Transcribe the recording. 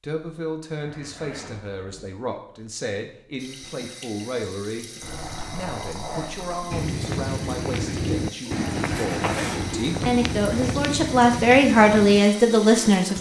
D'Urberville turned his face to her as they rocked and said, in playful raillery, "Now then, put your arms around my waist again as you did before, my beauty." Anecdote. His lordship laughed very heartily, as did the listeners of